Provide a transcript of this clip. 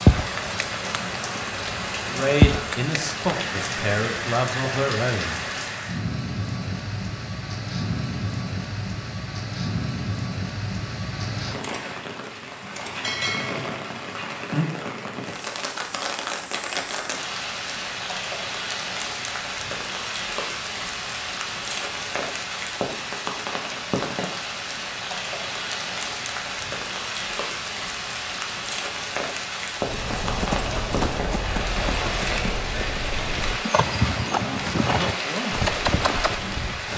Arrayed in a spotless pair of gloves of her own.